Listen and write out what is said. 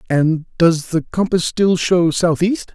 And does the compass still show southeast?